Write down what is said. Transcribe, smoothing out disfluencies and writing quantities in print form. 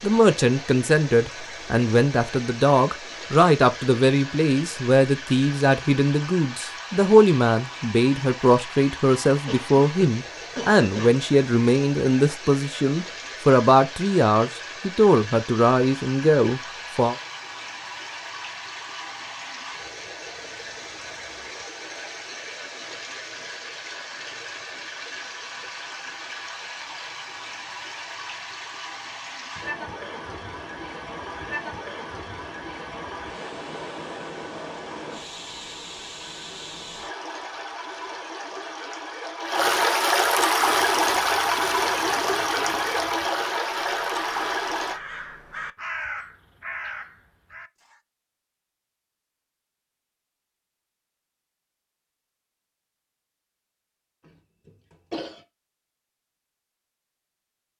The merchant consented and went after the dog right up to the very place where the thieves had hidden the goods. The holy man bade her prostrate herself before him, and when she had remained in this position for about 3 hours, he told her to rise and go, for